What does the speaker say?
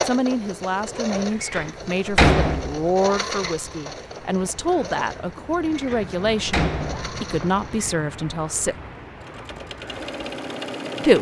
Summoning his last remaining strength, Major Flynn roared for whiskey and was told that, according to regulation, he could not be served until 6.